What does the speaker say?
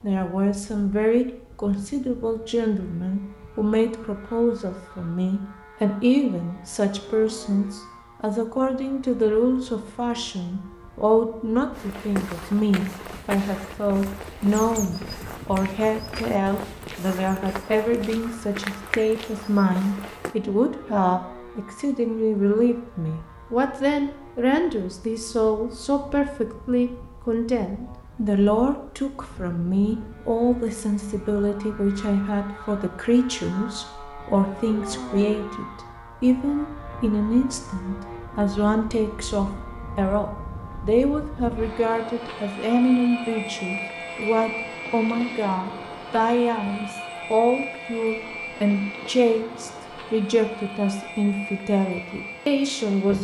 There were some very considerable gentlemen who made proposals for me, and even such persons as, according to the rules of fashion, ought not to think of me if I had thought, known, or had held that there had ever been such a state as mine. It would have exceedingly relieved me. What then renders this soul so perfectly content? The Lord took from me all the sensibility which I had for the creatures or things created, even in an instant, as one takes off a rock. They would have regarded as eminent virtues what, O my God, thy eyes, all pure and chaste, rejected as infidelity. Creation was